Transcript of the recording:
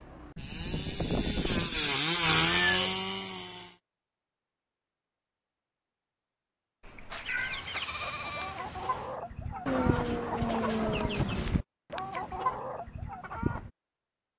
(no speech)